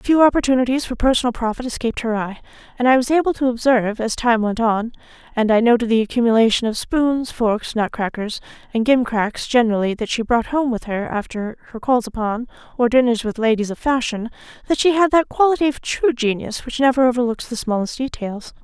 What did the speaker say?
Few opportunities for personal profit escaped her eye, and I was able to observe, as time went on, and I noted the accumulation of spoons, forks, nutcrackers, and gimcracks generally that she brought home with her after her calls upon, or dinners with ladies of fashion, that she had that quality of true genius which never overlooks the smallest details.